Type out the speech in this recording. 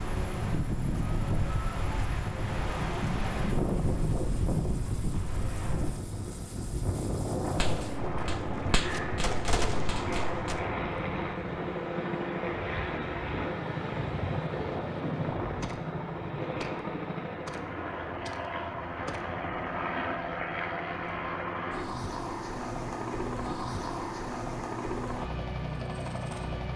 (no speech)